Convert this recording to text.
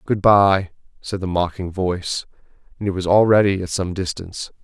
"Goodbye," said the mocking voice, and it was already at some distance.